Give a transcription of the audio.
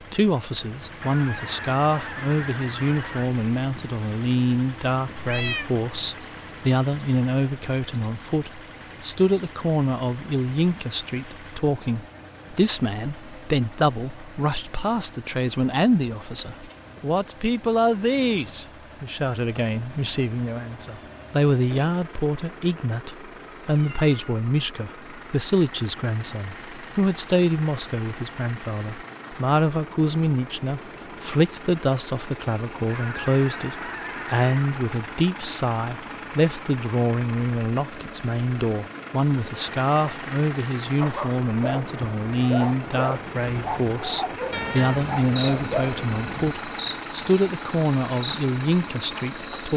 Two officers, one with a scarf over his uniform and mounted on a lean, dark grey horse, the other in an overcoat and on foot, stood at the corner of Ilyinka Street talking. This man, bent double, rushed past the tradesman and the officer. "What people are these?" he shouted again, receiving no answer. They were the yard porter Ignat and the page boy Mishka, Vasilich's grandson, who had stayed in Moscow with his grandfather. Marfa Kuzminichna flicked the dust off the clavichord and closed it, and with a deep sigh left the drawing-room and locked its main door. One with a scarf over his uniform and mounted on a lean, dark grey horse, the other in an overcoat and on foot, stood at the corner of Ilyinka Street